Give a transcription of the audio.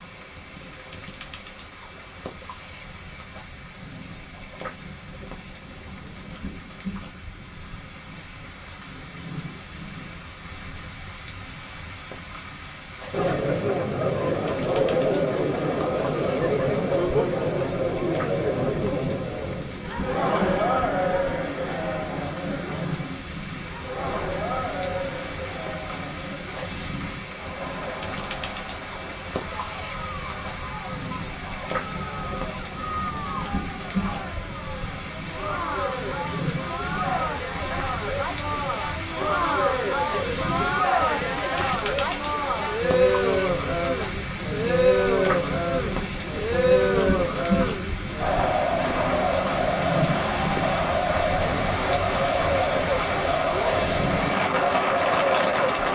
(no speech)